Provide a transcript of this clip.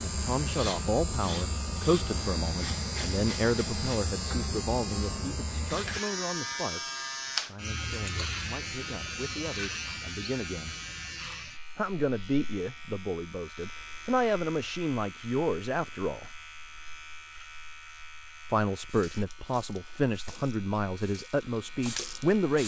Tom shut off all power, coasted for a moment, and then, ere the propeller had ceased revolving, if he could start the motor on the spark, silent cylinders might pick up with the others and begin again. "I'm gonna beat you," the bully boasted, "and I haven't a machine like yours after all." Final spurt, and if possible finish the 100 miles at his utmost speed, win the race